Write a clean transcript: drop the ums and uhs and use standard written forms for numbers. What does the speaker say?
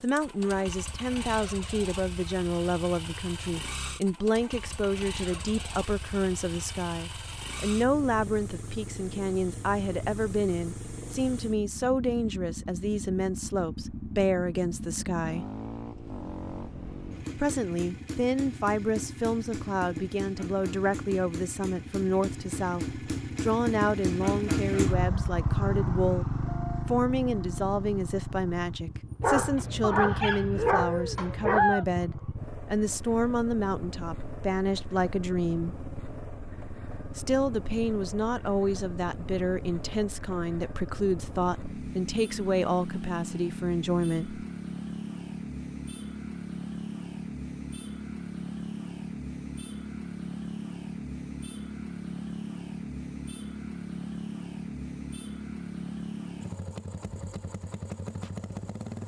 The mountain rises 10,000 feet above the general level of the country, in blank exposure to the deep upper currents of the sky, and no labyrinth of peaks and canyons I had ever been in seemed to me so dangerous as these immense slopes, bare against the sky. Presently, thin, fibrous films of cloud began to blow directly over the summit from north to south, drawn out in long fairy webs like carded wool, forming and dissolving as if by magic. Sisson's children came in with flowers and covered my bed, and the storm on the mountaintop vanished like a dream. Still, the pain was not always of that bitter, intense kind that precludes thought and takes away all capacity for enjoyment.